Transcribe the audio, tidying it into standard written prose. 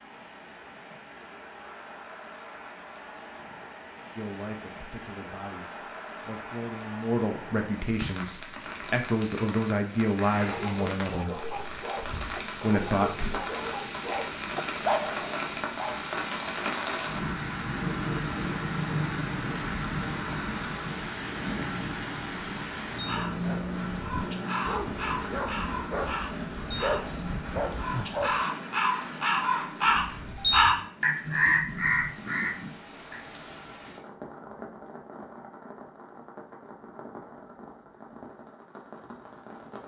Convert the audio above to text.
Your life of particular bodies, or floating immortal reputations, echoes of those ideal lives in one another. When a thought